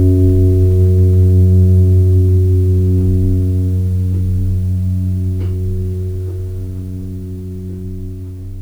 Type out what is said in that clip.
(no speech)